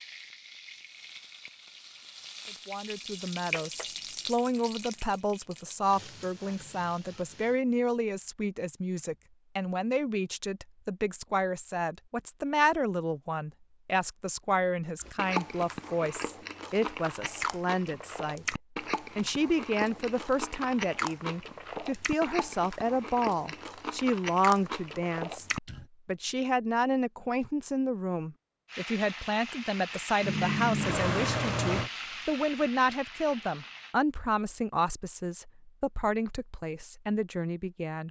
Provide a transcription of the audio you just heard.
It wandered through the meadows, flowing over the pebbles with a soft gurgling sound that was very nearly as sweet as music, and when they reached it the big Squire said, "What's the matter, little one?" asked the Squire in his kind, bluff voice. It was a splendid sight, and she began for the first time that evening to feel herself at a ball. She longed to dance, but she had not an acquaintance in the room. If you had planted them at the side of the house as I wished you to, the wind would not have killed them. Unpromising auspices, the parting took place, and the journey began.